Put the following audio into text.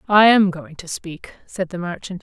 I am going to speak, said the merchant.